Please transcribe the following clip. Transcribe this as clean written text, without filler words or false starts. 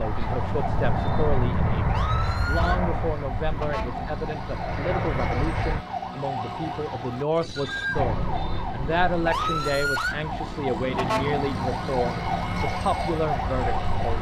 Her footsteps early in April. Long before November, it was evident that political revolution among the people of the North was stirring, and that election day was anxiously awaited nearly before the popular verdict.